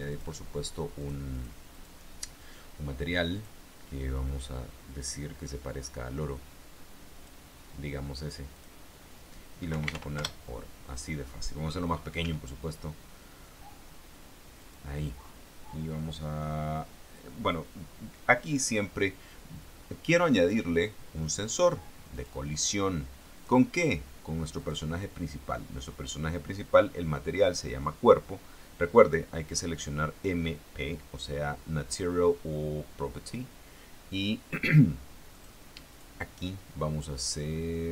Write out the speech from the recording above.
añadir, por supuesto, un material que vamos a decir que se parezca al oro, digamos ese, y le vamos a poner oro, así de fácil. Vamos a hacerlo más pequeño, por supuesto, ahí, y vamos a, bueno, aquí siempre quiero añadirle un sensor de colisión. ¿Con qué? Con nuestro personaje principal. Nuestro personaje principal, el material se llama cuerpo. Recuerde, hay que seleccionar MP, o sea, Material o Property. Y aquí vamos a hacer